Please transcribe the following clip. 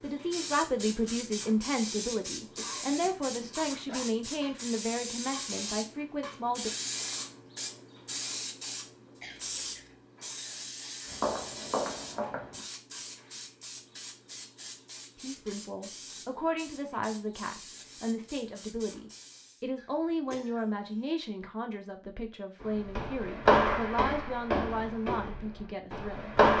The disease rapidly produces intense debility, and therefore the strength should be maintained from the very commencement by frequent small doses. Teaspoonful, according to the size of the cat and the state of debility. It is only when your imagination conjures up the picture of flame and fury that lies beyond the horizon line that you get a thrill.